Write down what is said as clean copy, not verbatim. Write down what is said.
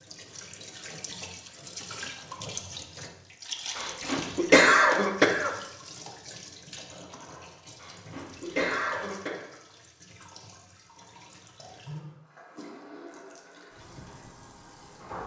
(no speech)